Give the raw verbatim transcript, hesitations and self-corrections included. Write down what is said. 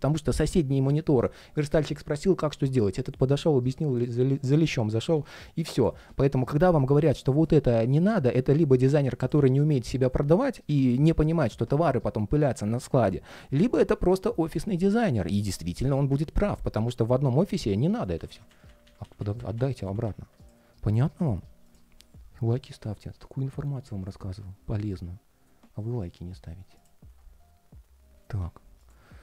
потому что соседние мониторы. Верстальщик спросил, как что сделать. Этот подошел, объяснил, за лещом зашел, и все. Поэтому, когда вам говорят, что вот это не надо, это либо дизайнер, который не умеет себя продавать и не понимает, что товары потом пылятся на складе, либо это просто офисный дизайнер. И действительно он будет прав, потому что в одном офисе не надо это все. Отдайте обратно. Понятно вам? Лайки ставьте. Такую информацию вам рассказываю. Полезную. А вы лайки не ставите. Так.